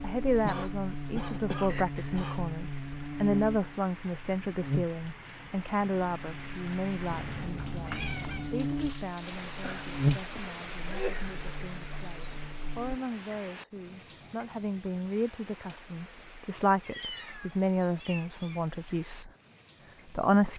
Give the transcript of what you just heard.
A heavy lamp was on each of the 4 brackets in the corners, and another swung from the centre of the ceiling, and candelabra threw many lights from the floor. These would be found among those whose personality not admit of being displayed, or among those who, not having been reared to the custom, dislike it, with many other things from want of use. The honest